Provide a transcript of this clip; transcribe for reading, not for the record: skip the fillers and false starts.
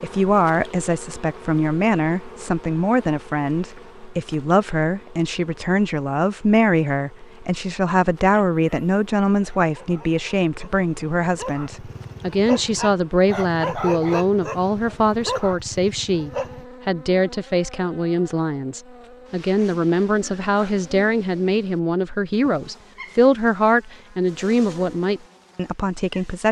If you are, as I suspect from your manner, something more than a friend, if you love her, and she returns your love, marry her, and she shall have a dowry that no gentleman's wife need be ashamed to bring to her husband. Again she saw the brave lad who, alone of all her father's court save she, had dared to face Count William's lions. Again the remembrance of how his daring had made him one of her heroes filled her heart, and a dream of what might, upon taking possession